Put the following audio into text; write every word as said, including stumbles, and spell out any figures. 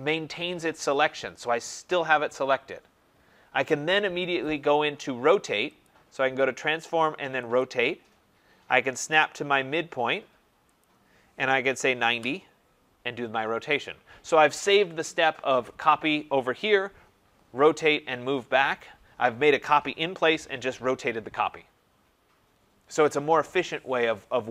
maintains its selection, so I still have it selected. I can then immediately go into rotate, so I can go to transform and then rotate. I can snap to my midpoint, and I can say ninety and do my rotation. So I've saved the step of copy over here, rotate and move back. I've made a copy in place and just rotated the copy. So it's a more efficient way of, of